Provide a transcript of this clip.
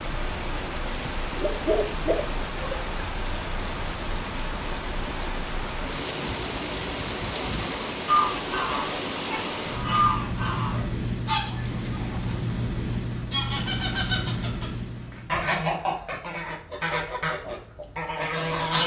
(no speech)